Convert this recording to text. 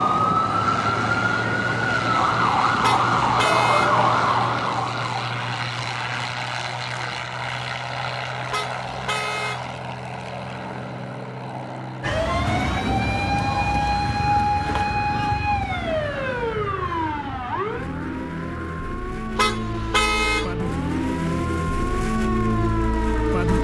(no speech)